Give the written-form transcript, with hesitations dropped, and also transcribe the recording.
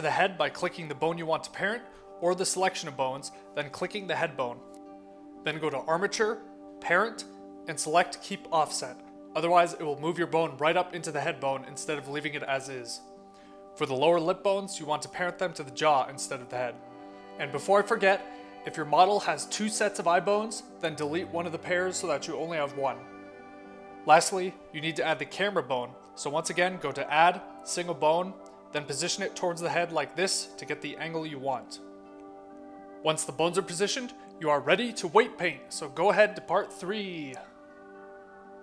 the head by clicking the bone you want to parent or the selection of bones, then clicking the head bone. Then go to Armature, Parent, and select Keep Offset. Otherwise, it will move your bone right up into the head bone instead of leaving it as is. For the lower lip bones, you want to parent them to the jaw instead of the head. And before I forget, if your model has 2 sets of eye bones, then delete one of the pairs so that you only have 1. Lastly, you need to add the camera bone. So once again, go to Add, Single Bone, then position it towards the head like this to get the angle you want. Once the bones are positioned, you are ready to weight paint, so go ahead to part 3.